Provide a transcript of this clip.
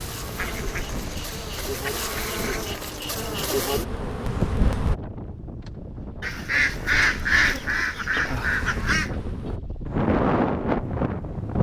(no speech)